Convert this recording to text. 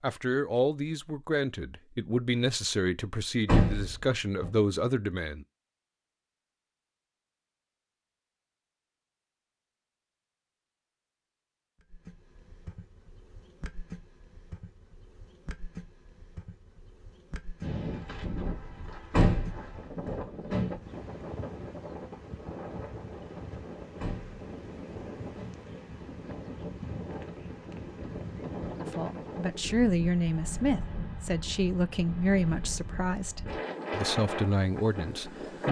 After all these were granted, it would be necessary to proceed to the discussion of those other demands. "But surely your name is Smith," said she, looking very much surprised. The self-denying ordinance